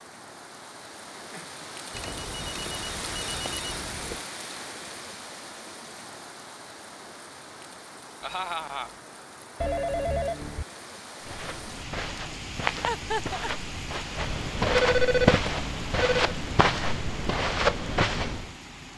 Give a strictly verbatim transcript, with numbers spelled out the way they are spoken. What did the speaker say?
Ahahaha.